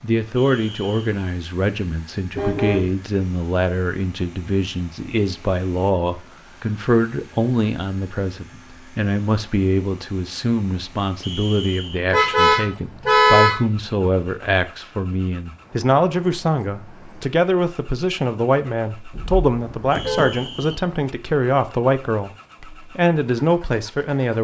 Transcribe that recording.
The authority to organize regiments into brigades and the latter into divisions is by law conferred only on the President, and I must be able to assume responsibility of the action taken by whomsoever acts for me. And his knowledge of Usanga, together with the position of the white man, told him that the black sergeant was attempting to carry off the white girl, and it is no place for any other